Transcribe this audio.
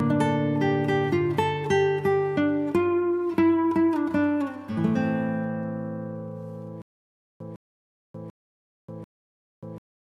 (no speech)